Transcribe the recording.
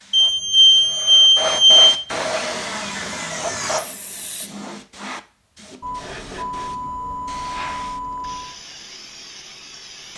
(no speech)